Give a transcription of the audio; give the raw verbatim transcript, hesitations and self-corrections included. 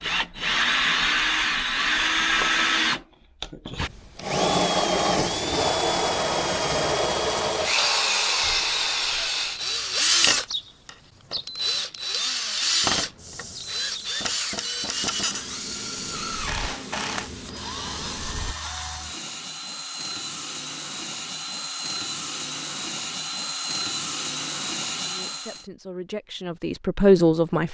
Acceptance or rejection of these proposals of my